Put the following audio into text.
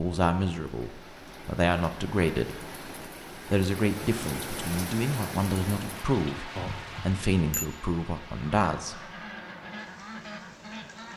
Fools are miserable, but they are not degraded. There is a great difference between doing what one does not approve and feigning to approve what one does.